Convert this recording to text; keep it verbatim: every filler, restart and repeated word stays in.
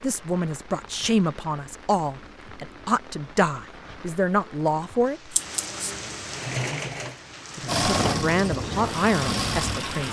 This woman has brought shame upon us all, and ought to die. Is there not law for it? Put the brand of a hot iron on Hester Prynne.